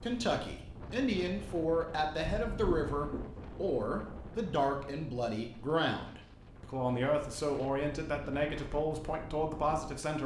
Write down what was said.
Kentucky, Indian for at the head of the river or the dark and bloody ground. Claw on the earth is so oriented that the negative poles point toward the positive center